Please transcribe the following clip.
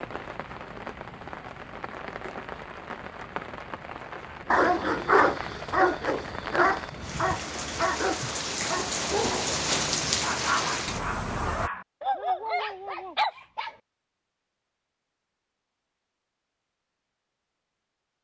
(no speech)